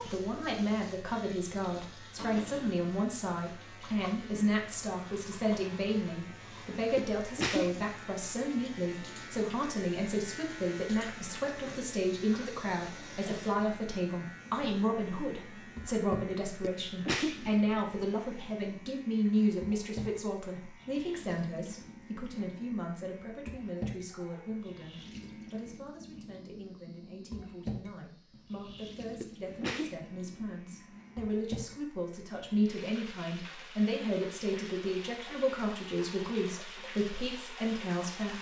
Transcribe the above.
The one-eyed man recovered his guard, sprang suddenly on one side, and, as Nat's staff was descending vainly, the beggar dealt his bow back thrust so neatly, so heartily and so swiftly that Nat was swept off the stage into the crowd as a fly off the table. "I am Robin Hood," said Rob in desperation. "And now, for the love of heaven, give me news of Mistress Fitzwalter." Leaving Sandhurst, he put in a few months at a preparatory military school at Wimbledon, but his father's return to England in 1849 marked the first definite step in his plans. Their religious scruples to touch meat of any kind, and they heard it stated that the objectionable cartridges were greased with pigs' and cows' fat.